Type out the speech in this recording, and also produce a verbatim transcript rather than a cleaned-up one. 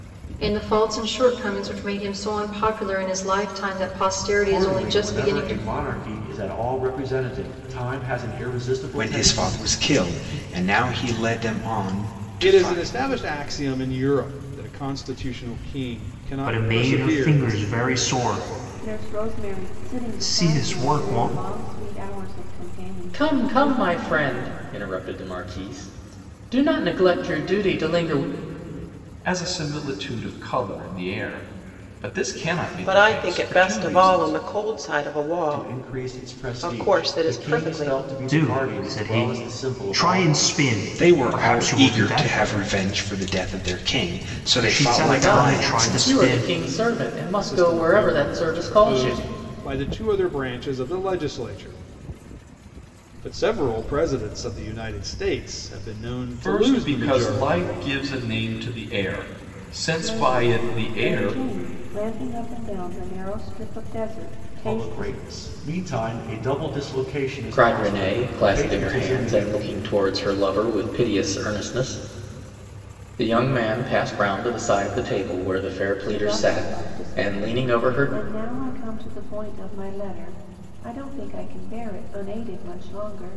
and the faults and shortcomings which made him so unpopular in his lifetime that posterity is only just beginning to... monarchy is at all representative. Time has an irresistible... When his father was killed, and now he led them on... It is an established axiom in Europe that a constitutional king cannot... But it made her fingers very sore. There's Rosemary sitting... See this work, won't it? Come, come, my friend, interrupted the Marquise. Do not neglect your duty to linger... as a similitude of color in the air. But this cannot be. But I think it best of all on the cold side of a wall. To increase its prestige. Of course, that is perfectly. Do, said he. Try and spin. They were all eager to have revenge for the death of their king, so they fought like lions. You are the king's servant and must go wherever that service calls you. By the two other branches of the legislature. But several presidents of the United States have been known to First, lose because light gives a name to the air, since by it the air... glancing up and down the narrow strip of desert, of greatness. Meantime, a double dislocation is... cried Renee, clasping her hands and looking towards her lover with piteous earnestness. The young man passed round to the side of the table where the fair pleader sat, and leaning over her... And now I come to the point of my letter. I don't think I can bear it unaided much longer.